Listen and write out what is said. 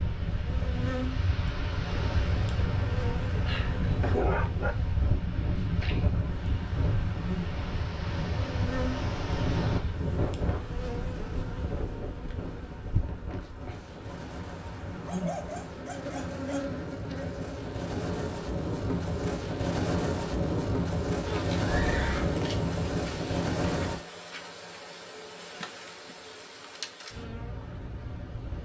(no speech)